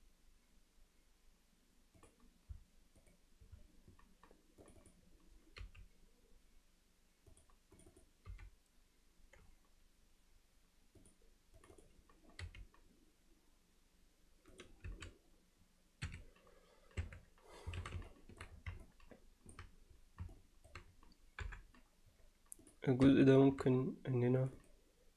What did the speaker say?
الجزء ده ممكن إننا